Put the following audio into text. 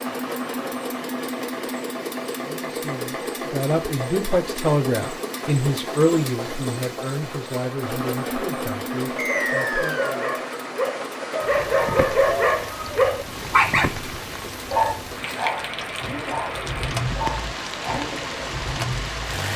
Got up a duplex telegraph. In his early youth, he had earned his livelihood in the tool factory.